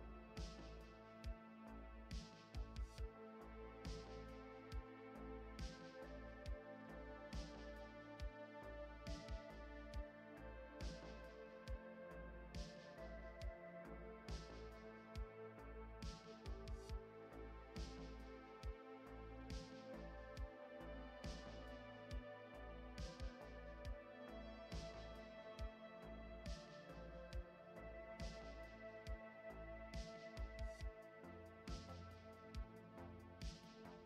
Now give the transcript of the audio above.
(no speech)